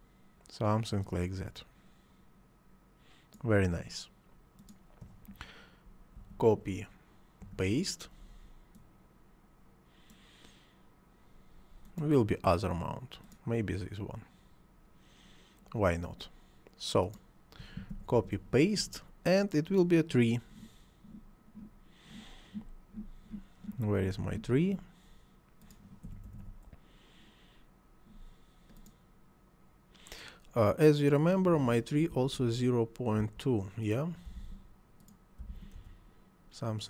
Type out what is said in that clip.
something like that. Very nice. Copy, paste. Will be other mount, maybe this one. Why not? So copy, paste, and it will be a tree. Where is my tree? As you remember, my tree also 0.2, yeah? Something